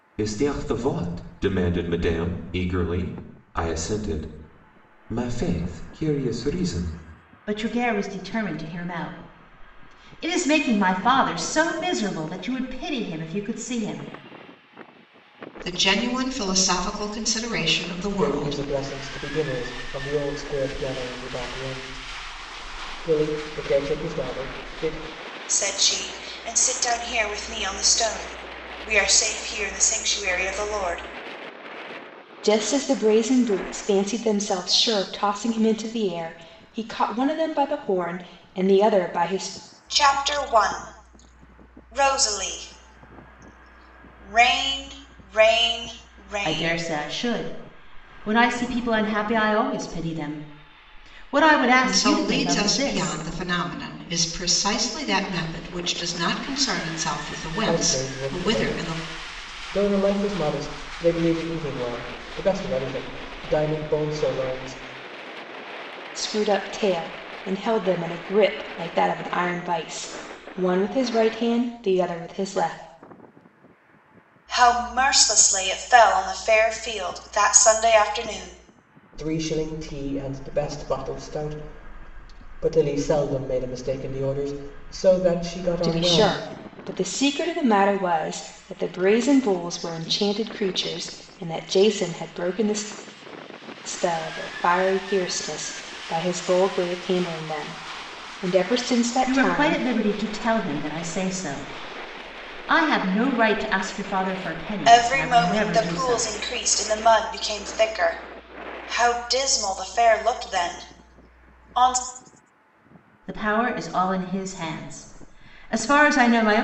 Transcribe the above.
"Is there the what?" demanded Madame, eagerly. I assented. "My faith, curious reason." But Treguer was determined to hear him out. "It is making my father so miserable that you would pity him if you could see him." The genuine philosophical consideration of the world. The blessings to beginners from the old square piano without wind. Lily, the caretaker's daughter, did, said she, and sit down here with me on the stone. We are safe here in the sanctuary of the Lord. Just as the brazen brutes fancied themselves sure of tossing him into the air, he caught one of them by the horn and the other by his... Chapter 1. Rosalie. Rain, rain, rain. I dare say I should. When I see people unhappy, I always pity them. What I would ask you to think of is this. And so leads us beyond the phenomenon is precisely that method which does not concern itself with the whence, the whither, and the... Though their life was modest, they believed in eating well, the best of everything, diamond bone sirloins, screwed up tail, and held them in a grip like that of an iron vice, one with his right hand, the other with his left. How mercilessly it fell on the fair field that Sunday afternoon. 3-shilling tea and the best bottled stout. But Lily seldom made a mistake in the orders, so that she got on well. To be sure, but the secret of the matter was that the brazen bulls were enchanted creatures, and that Jason had broken the spell of their fiery fierceness by his bold way of handling them. And ever since that time... You are quite at liberty to tell him that I say so. I have no right to ask your father for a penny. Every moment the pools increased and the mud became thicker. How dismal the fair looked then. The power is all in his hands. As far as I know, my